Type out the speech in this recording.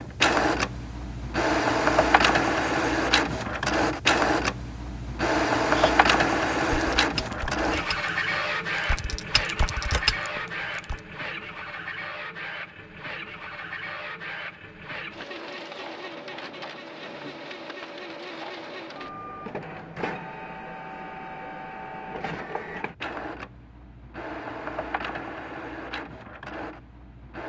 (no speech)